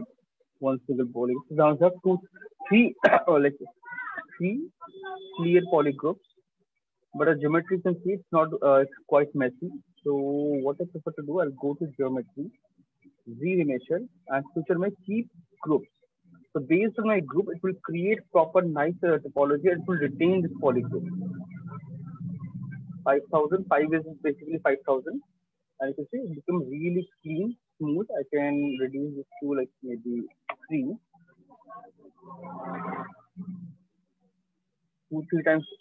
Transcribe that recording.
one single poly. So the answer to three clear poly groups, but a geometry you can see it's not it's quite messy. So what I prefer to do, I'll go to geometry, Z-Remesher, and future may keep groups. So based on my group, it will create proper nice topology and it will retain this poly group. 5,000, 5 is basically 5,000. And you can see it becomes really clean, smooth. I can reduce this to like maybe 3. 2-3 times